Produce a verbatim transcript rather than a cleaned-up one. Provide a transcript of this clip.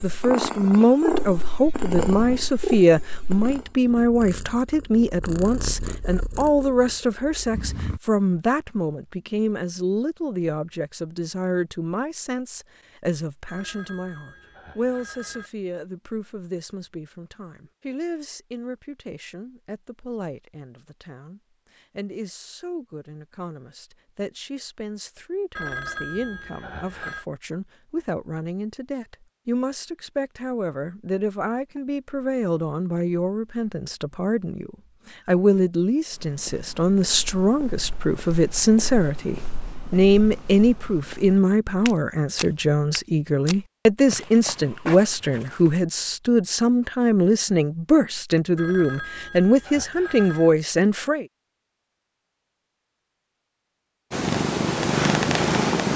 The first moment of hope that my Sophia might be my wife taught it me at once, and all the rest of her sex from that moment became as little the objects of desire to my sense as of passion to my heart. Well, says Sophia, the proof of this must be from time. She lives in reputation at the polite end of the town, and is so good an economist that she spends three times the income of her fortune without running into debt. You must expect, however, that if I can be prevailed on by your repentance to pardon you, I will at least insist on the strongest proof of its sincerity. Name any proof in my power, answered Jones eagerly. At this instant Western, who had stood some time listening, burst into the room, and with his hunting voice and phrase